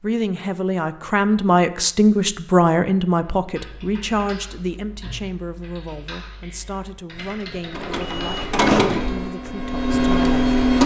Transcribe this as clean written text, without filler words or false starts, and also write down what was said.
Breathing heavily, I crammed my extinguished briar into my pocket, recharged the empty chamber of the revolver, and started to run again toward the light over the treetops to my left.